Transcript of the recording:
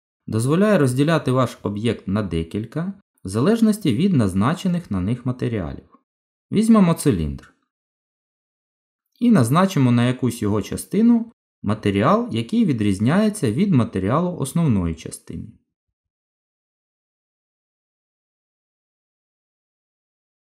Дозволяє розділяти ваш об'єкт на декілька, в залежності від назначених на них матеріалів. Візьмемо циліндр і назначимо на якусь його частину матеріал, який відрізняється від матеріалу основної частини.